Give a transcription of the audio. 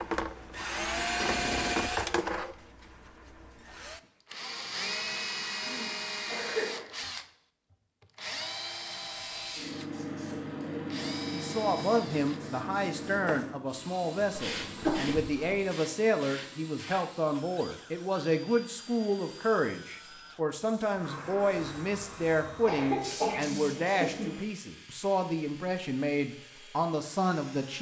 He saw above him the high stern of a small vessel, and with the aid of a sailor he was helped on board. It was a good school of courage, for sometimes boys missed their footing and were dashed to pieces. Saw the impression made on the son of the chief